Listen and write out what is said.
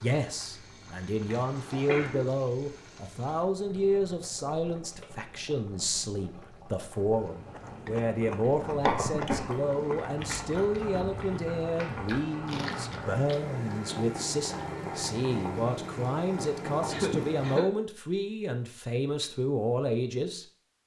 Yes, and in yon field below, 1,000 years of silenced factions sleep. The Forum, where the immortal accents glow, and still the eloquent air breathes, burns with See what crimes it costs to be a moment free and famous through all ages.